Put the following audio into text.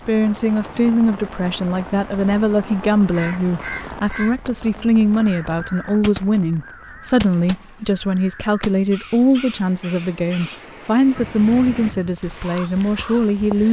experiencing a feeling of depression like that of an ever-lucky gambler who, after recklessly flinging money about and always winning, suddenly, just when he's calculated all the chances of the game, finds that the more he considers his play, the more surely he loses.